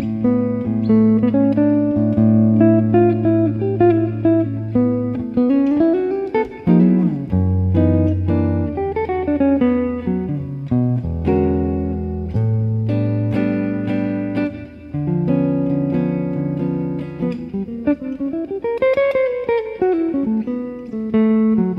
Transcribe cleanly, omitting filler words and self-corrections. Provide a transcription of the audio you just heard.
(no speech)